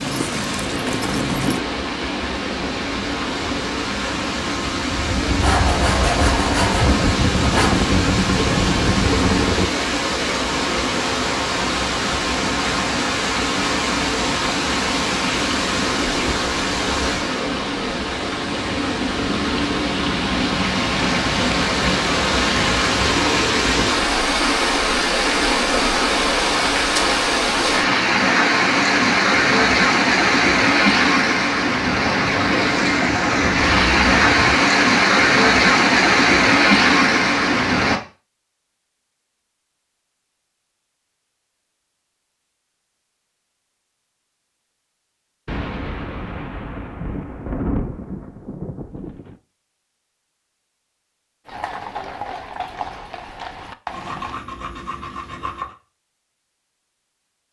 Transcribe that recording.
(no speech)